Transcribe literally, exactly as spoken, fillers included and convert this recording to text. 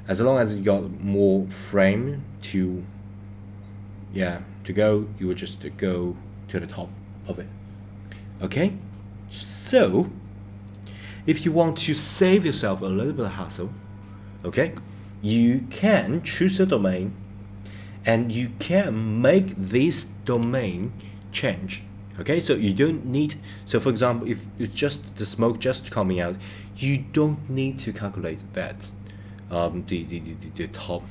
As long as you got more frame to, yeah, to go, you would just go to the top of it. Okay, so if you want to save yourself a little bit of hassle, okay, you can choose a domain and you can make this domain change. Okay, so you don't need, so for example, if it's just the smoke just coming out, you don't need to calculate that um, the, the, the, the top